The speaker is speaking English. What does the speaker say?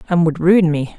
and would ruin me.